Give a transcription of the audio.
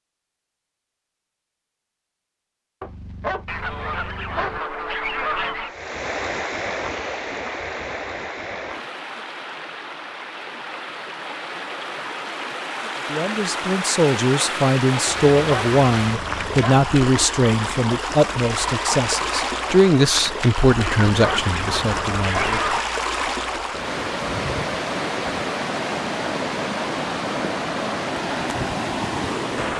The undisciplined soldiers, finding store of wine, could not be restrained from the utmost excesses. During this important transaction, the self-denial.